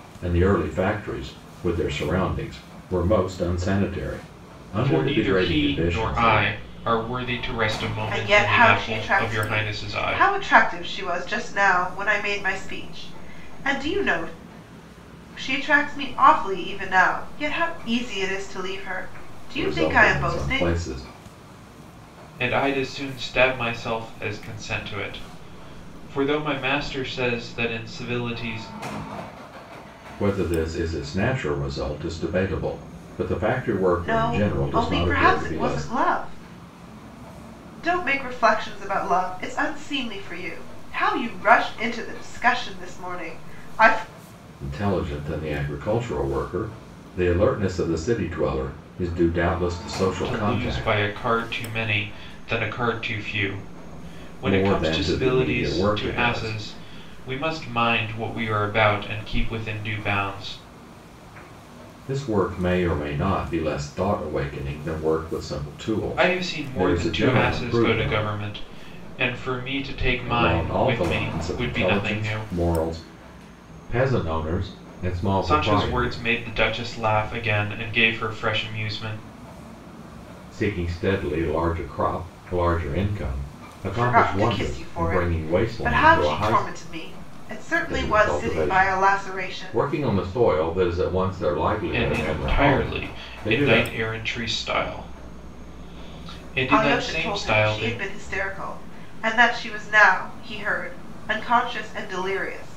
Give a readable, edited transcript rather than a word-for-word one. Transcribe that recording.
and the early factories, with their surroundings, were most unsanitary. For neither he nor I are worthy to rest a moment in the apple of your Highness's eye. How attractive she was just now when I made my speech. And do you know, she attracts me awfully even now, yet how easy it is to leave her. Do you think I am boasting? And I'd as soon stab myself as consent to it. For though my master says that in civilities... Whether this is its natural result is debatable, but the factory worker in general does not appear to be perhaps it wasn't love. Don't make reflections about love. It's unseemly for you. How you rushed into the discussion this morning. Intelligent than the agricultural worker, the alertness of the city dweller is due doubtless to social contact. Lose by a card too many than a card too few. When it comes to civilities to asses, we must mind what we are about and keep within due bounds. This work may or may not be less thought-awakening than work with simple tools. I have seen more than 2 asses go to government, and for me to take mine with me would be nothing new. Morals, peasant owners, and small proprietors. Sancho's words made the Duchess laugh again and gave her fresh amusement. Seeking steadily a larger crop, a larger income, accomplished wonders in bringing wasteland to a high... But how she tormented me. It certainly was sitting by a laceration. Working on the soil that is at once their livelihood and entirely in knight-errantry style. And in that same style she had been hysterical, and that she was now, he heard, unconscious and delirious.